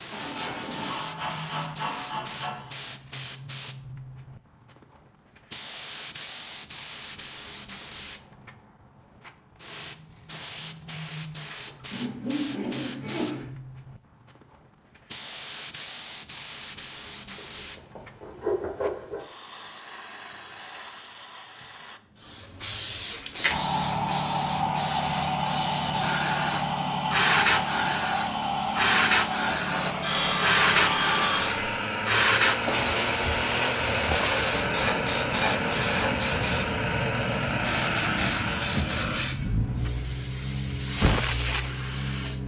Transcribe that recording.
(no speech)